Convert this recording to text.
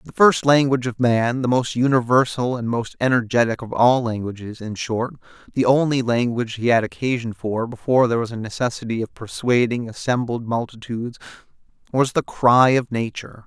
The first language of man, the most universal and most energetic of all languages, in short, the only language he had occasion for before there was a necessity of persuading assembled multitudes, was the cry of nature.